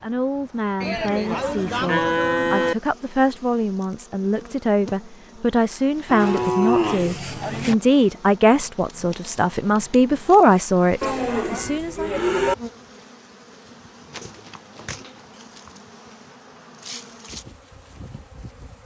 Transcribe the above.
An old man playing at seesaw. I took up the first volume once and looked it over, but I soon found it would not do. Indeed, I guessed what sort of stuff it must be before I saw it. As soon as I...